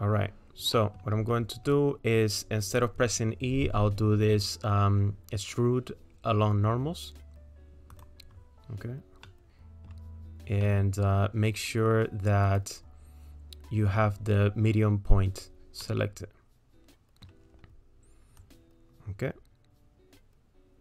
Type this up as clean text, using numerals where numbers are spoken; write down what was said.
All right, so what I'm going to do is, instead of pressing E, I'll do this extrude along normals. Okay, and make sure that you have the medium point selected. Okay,